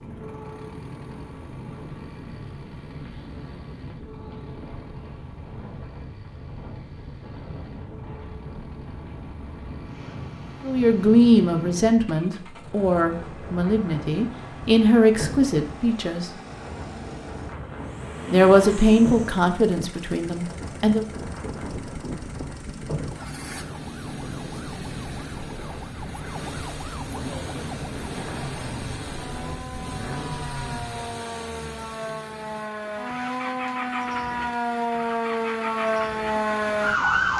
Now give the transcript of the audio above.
Your gleam of resentment or malignity in her exquisite features. There was a painful confidence between them, and